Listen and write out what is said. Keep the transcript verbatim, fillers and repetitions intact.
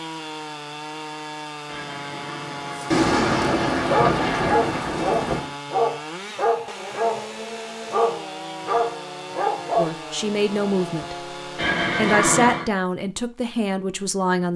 She made no movement, and I sat down and took the hand which was lying on